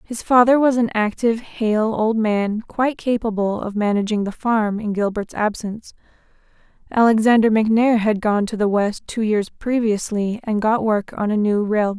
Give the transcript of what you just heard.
His father was an active, hale old man, quite capable of managing the farm in Gilbert's absence. Alexander McNair had gone to the West 2 years previously and got work on a new rail